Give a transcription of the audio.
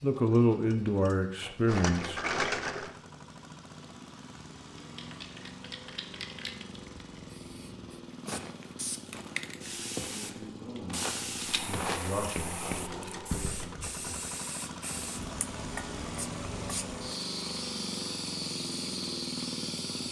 Look a little into our experience.